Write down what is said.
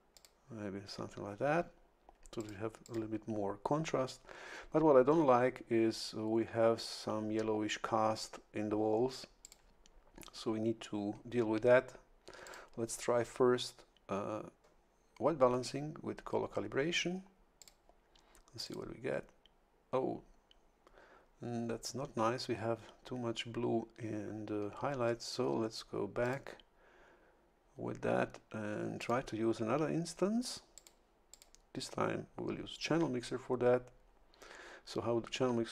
maybe something like that, so we have a little bit more contrast. But what I don't like is we have some yellowish cast in the walls, so we need to deal with that. Let's try first white balancing with color calibration. Let's see what we get. Oh, that's not nice. We have too much blue in the highlights, so let's go back with that and try to use another instance. This time we'll use channel mixer for that. So how the channel